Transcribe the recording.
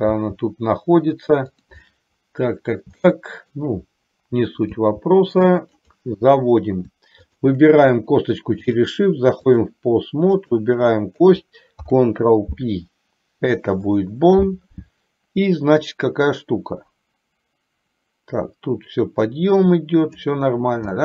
она тут находится. Так. Ну, не суть вопроса. Заводим. Выбираем косточку через Shift, заходим в Pose Mode, выбираем кость, Ctrl-P. Это будет Bone. И значит какая штука. Так, тут все подъем идет, все нормально, да?